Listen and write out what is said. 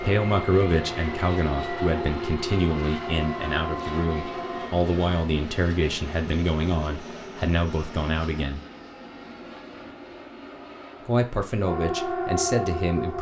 Pale Makarovich and Kalganov, who had been continually in and out of the room all the while the interrogation had been going on, had now both gone out again. Nikolai Parfenovitch and said to him